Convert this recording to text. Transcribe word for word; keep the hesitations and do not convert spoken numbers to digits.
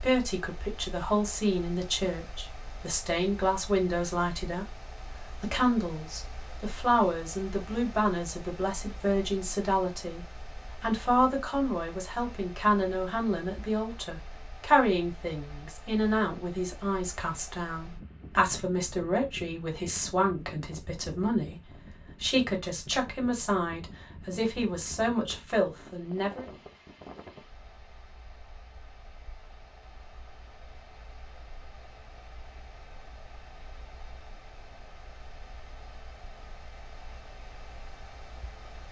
Gertie could picture the whole scene in the church: the stained glass windows lighted up, the candles, the flowers, and the blue banners of the Blessed Virgin's sodality; and Father Conroy was helping Canon O'Hanlon at the altar, carrying things in and out with his eyes cast down. As for Mister Reggie, with his swank and his bit of money, she could just chuck him aside as if he was so much filth and never